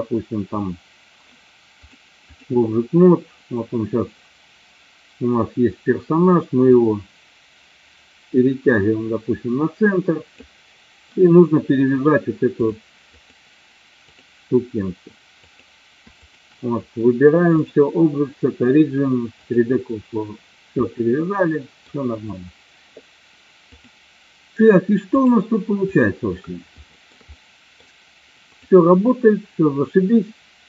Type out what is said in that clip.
допустим, там Object Mode. Вот он сейчас у нас есть персонаж, мы его перетягиваем, допустим, на центр. И нужно перевязать вот эту штукенцию. Вот, выбираем все, Object Set Origin, 3D Curve. Все перевязали, все нормально. Так, и что у нас тут получается вообще? Все работает, все зашибись.